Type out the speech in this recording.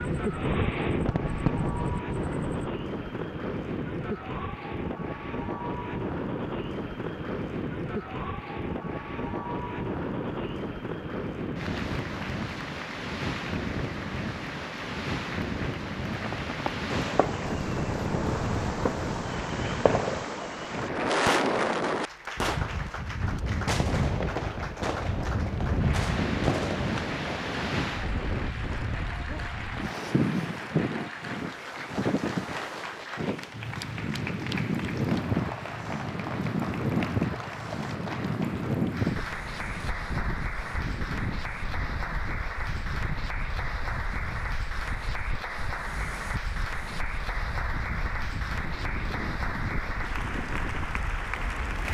(no speech)